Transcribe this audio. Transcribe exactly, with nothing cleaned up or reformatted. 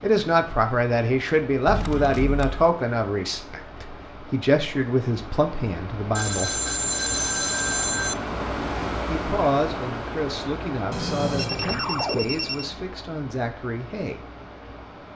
It is not proper that he should be left without even a token of respect. He gestured with his plump hand to the Bible. He paused when Chris, looking up, saw that the captain's gaze was fixed on Zachary Hay.